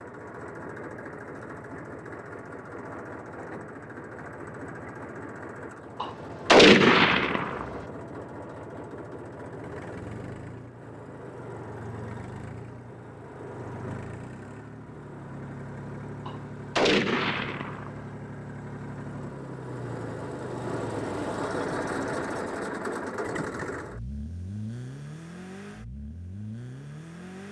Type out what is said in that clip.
(no speech)